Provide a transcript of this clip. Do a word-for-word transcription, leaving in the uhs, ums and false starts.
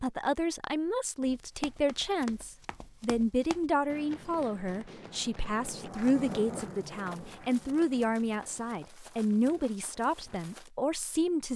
but the others I must leave to take their chance." Then bidding Dotterine follow her, she passed through the gates of the town and through the army outside, and nobody stopped them or seemed to